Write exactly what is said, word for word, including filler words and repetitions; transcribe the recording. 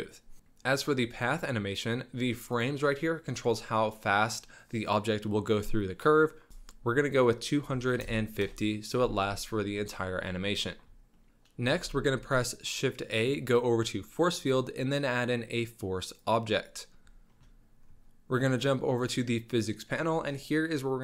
As for the path animation, the frames right here controls how fast the object will go through the curve. We're going to go with two hundred fifty so it lasts for the entire animation. Next, we're going to press Shift A, go over to Force Field, and then add in a force object. We're going to jump over to the physics panel, and here is where we're